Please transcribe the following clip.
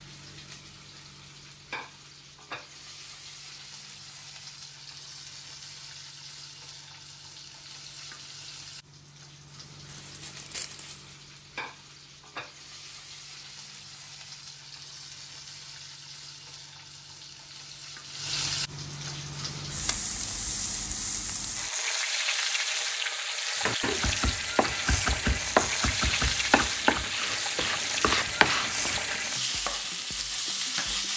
(no speech)